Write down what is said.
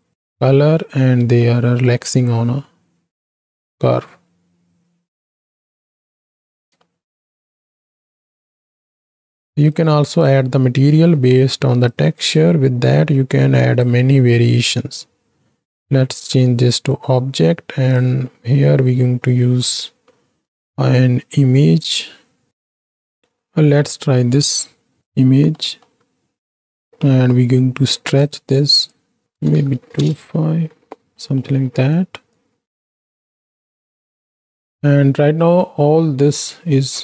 color and they are relaxing on a curve. You can also add the material based on the texture. With that you can add many variations. Let's change this to object, and here we're going to use an image. Let's try this image, and we're going to stretch this maybe 2.5, something like that. And right now all this is